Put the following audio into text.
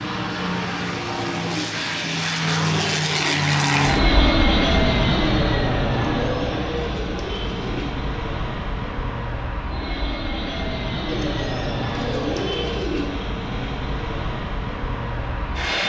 (no speech)